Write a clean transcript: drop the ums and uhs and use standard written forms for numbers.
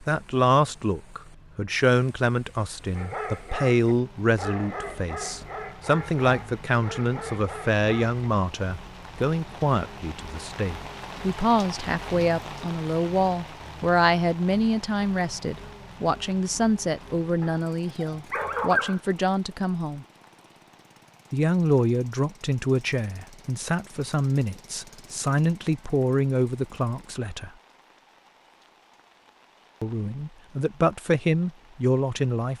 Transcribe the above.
That last look had shown Clement Austin a pale, resolute face, something like the countenance of a fair young martyr going quietly to the stake. We paused halfway up on a low wall, where I had many a time rested, watching the sunset over Nunneley Hill, watching for John to come home. The young lawyer dropped into a chair and sat for some minutes, silently poring over the clerk's letter. Ruin, that but for him your lot in life